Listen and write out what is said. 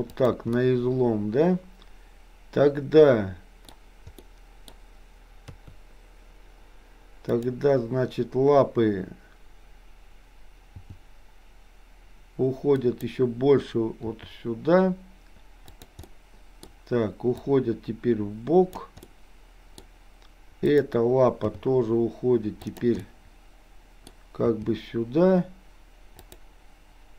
Вот так, на излом, да? Тогда, значит, лапы уходят еще больше вот сюда. Так, уходят теперь в бок. Эта лапа тоже уходит теперь как бы сюда.